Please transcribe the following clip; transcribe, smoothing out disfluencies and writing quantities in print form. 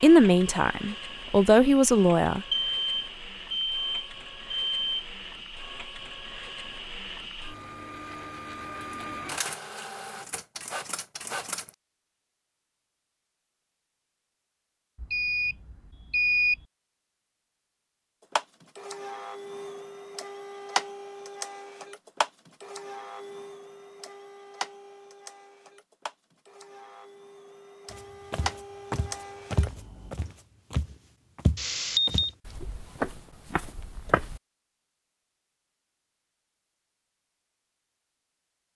In the meantime, although he was a lawyer,